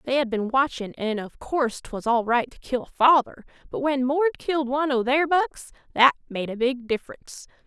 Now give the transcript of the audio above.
They had been watching, and of course 'twas all right to kill a father, but when Mort killed one o' their bucks, that made a big difference.